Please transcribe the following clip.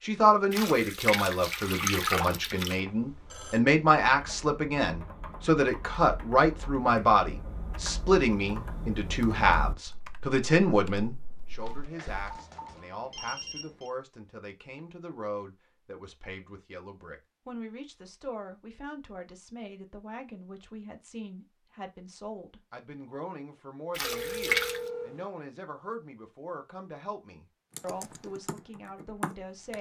She thought of a new way to kill my love for the beautiful Munchkin maiden, and made my axe slip again, so that it cut right through my body, splitting me into 2 halves. Till the Tin Woodman shouldered his axe, and they all passed through the forest until they came to the road that was paved with yellow brick. When we reached the store, we found to our dismay that the wagon which we had seen had been sold. I'd been groaning for more than a year, and no one has ever heard me before or come to help me. Girl, who was looking out of the window, said,